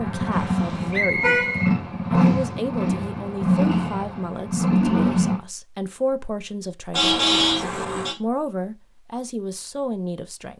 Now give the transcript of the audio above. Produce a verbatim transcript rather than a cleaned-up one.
calf felt very weak, and he was able to eat only thirty-five mullets with tomato sauce and four portions of trifle cheese. Moreover, as he was so in need of strength,